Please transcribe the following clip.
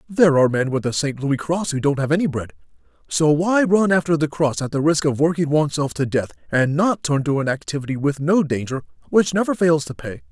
There are men with the St. Louis Cross who don't have any bread. So why run after the cross at the risk of working oneself to death and not turn to an activity with no danger, which never fails to pay?